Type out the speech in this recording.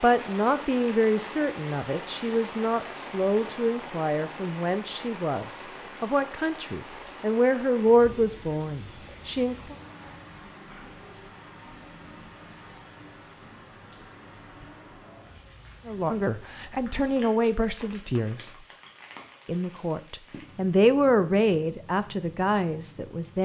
But not being very certain of it, she was not slow to inquire from whence she was, of what country, and where her lord was born. She inquired no longer, and turning away burst into tears. In the court, and they were arrayed after the guise that was then